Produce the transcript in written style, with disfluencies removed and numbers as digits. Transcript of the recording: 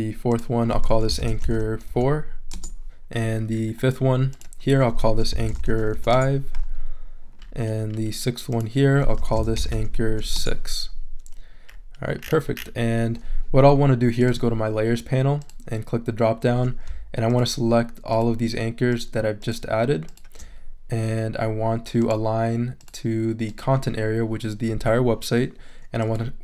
The fourth one, I'll call this anchor 4. And the fifth one here, I'll call this anchor 5. And the sixth one here, I'll call this anchor 6. All right, perfect. And what I'll want to do here is go to my layers panel and click the drop down, and I want to select all of these anchors that I've just added, and I want to align to the content area, which is the entire website, and I want to